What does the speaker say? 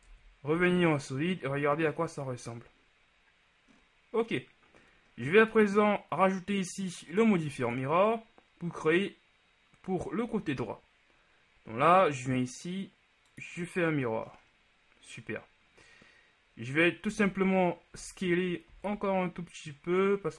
Revenez en solide et regardez à quoi ça ressemble. Ok. Je vais à présent rajouter ici le modifier mirror pour créer pour le côté droit. Donc là, je viens ici, je fais un miroir. Super. Je vais tout simplement scaler encore un tout petit peu parce